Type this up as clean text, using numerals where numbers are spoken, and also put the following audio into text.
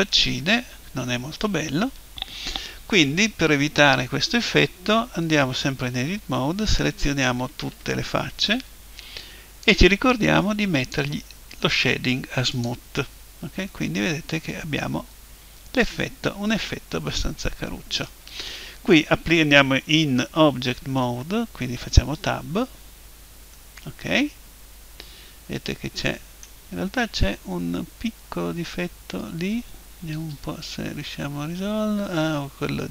accide, non è molto bello. Quindi per evitare questo effetto andiamo sempre in Edit Mode, selezioniamo tutte le facce e ci ricordiamo di mettergli lo shading a smooth. Okay? Quindi vedete che abbiamo un effetto abbastanza caruccio. Qui andiamo in Object Mode, quindi facciamo Tab. Ok? Vedete che in realtà c'è un piccolo difetto lì. Vediamo un po' se riusciamo a risolverlo. Quello